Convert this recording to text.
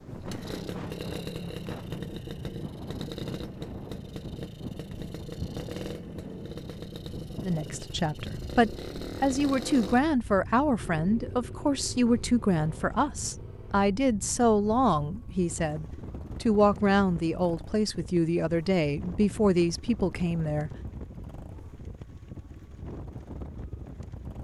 The next chapter. But as you were too grand for our friend, of course you were too grand for us. I did so long, he said, to walk round the old place with you the other day, before these people came there.